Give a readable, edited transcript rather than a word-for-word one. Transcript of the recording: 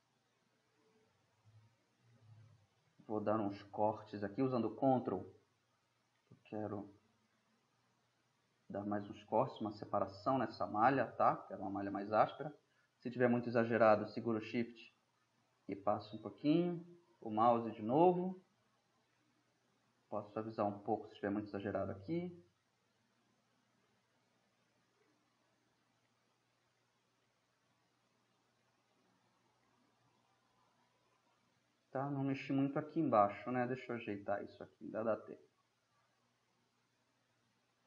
Vou dar uns cortes aqui usando o Ctrl. Eu quero dar mais uns cortes, uma separação nessa malha, tá? Quero uma malha mais áspera. Se tiver muito exagerado, seguro o Shift e passo um pouquinho. O mouse de novo. Posso suavizar um pouco se estiver muito exagerado aqui. Tá? Não mexi muito aqui embaixo, né? Deixa eu ajeitar isso aqui, ainda dá tempo.